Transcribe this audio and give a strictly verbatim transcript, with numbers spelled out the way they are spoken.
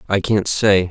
I can't say.